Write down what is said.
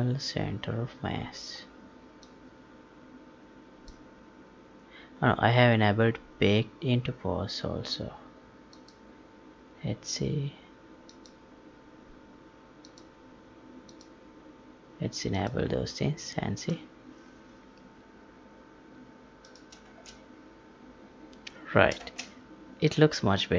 center of mass. I have enabled baked into pose also. Let's see. Let's enable those things and see. Right, it looks much better.